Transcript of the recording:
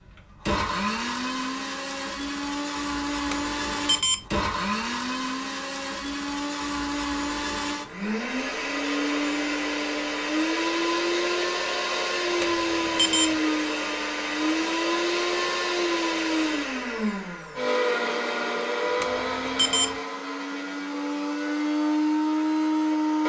(no speech)